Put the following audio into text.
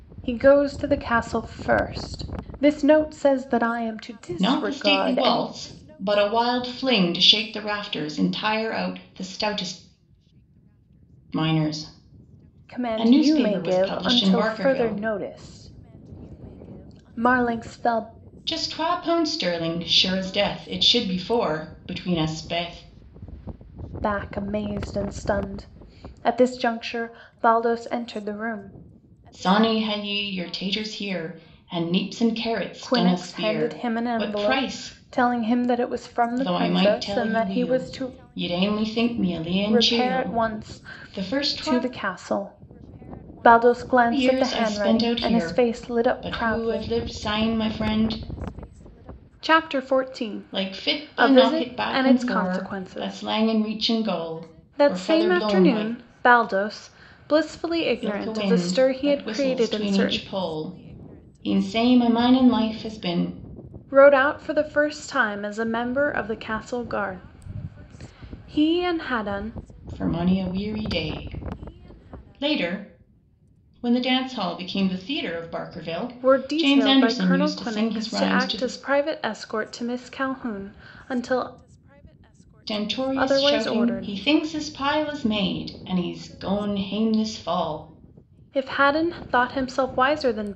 He goes to the castle first. This note says that I am to disregard... Not the stately waltz, but a wild fling to shake the rafters and tire out the stoutest miners. Command you may give until further notice. Marlanx fell... Just £12 sterling, sure as death. It should be 4, between us, Beth. Back, amazed and stunned. At this juncture, Baldos entered the room. Sonny ha' ye your taters here, and neeps and carrots done a spear. Handed him an envelope, what price? Telling him that it was from the princess and that he was to... You'd only think me a lean repair at once to the castle. Baldos glanced at the handwriting, and his face lit up proudly. But who have lived sign, my friend? Chapter 14. Like fit a visit and its consequences. That's lang and reach and goal. That same afternoon, Baldos, blissfully ignorant of the stir he had created in certain... E'en same my mine in life has been. Rode out for the first time as a member of the castle guard. He and Haddan... For many a weary day. Later, when the dance hall became the theatre of Barkerville, were detailed by Colonel Quinnox to act as private escort to Miss Calhoun until otherwise ordered. He thinks his pile is made, and he's goin' hame this fall. If Haddan thought himself wiser than